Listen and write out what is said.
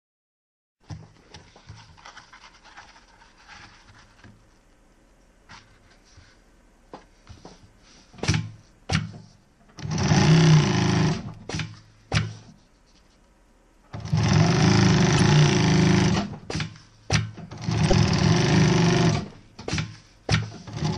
(no speech)